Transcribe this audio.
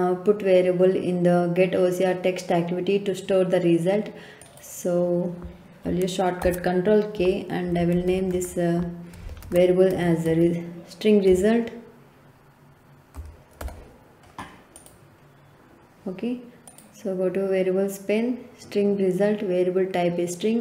put variable in the get OCR text activity to store the result. So I will use shortcut Ctrl K and I will name this variable as a string result. Okay, so go to variable span, string result, variable type is string.